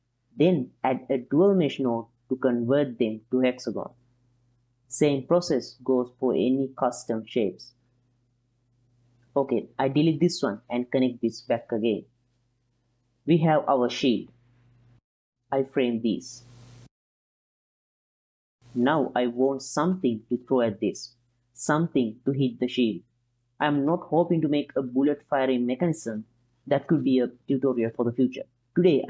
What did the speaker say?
Then add a dual mesh node to convert them to hexagon. Same process goes for any custom shapes. Okay, I delete this one and connect this back again. We have our sheet. I frame this. Now I want something to throw at this, something to hit the shield. I am not hoping to make a bullet firing mechanism. That could be a tutorial for the future. Today